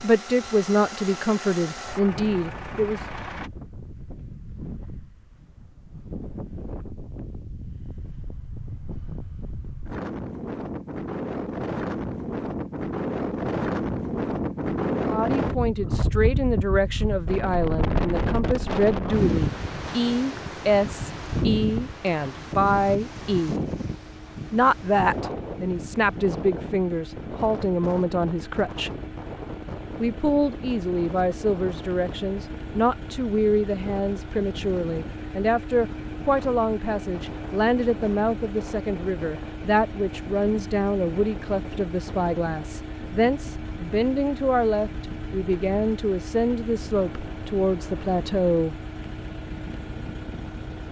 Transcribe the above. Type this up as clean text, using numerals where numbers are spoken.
But Dick was not to be comforted. Indeed, it was... Body pointed straight in the direction of the island, and the compass read duly, E-S-E and by E. Not that. Then he snapped his big fingers, halting a moment on his crutch. We pulled easily by Silver's directions, not to weary the hands prematurely, and after quite a long passage, landed at the mouth of the second river, that which runs down a woody cleft of the Spyglass. Thence, bending to our left, we began to ascend the slope towards the plateau.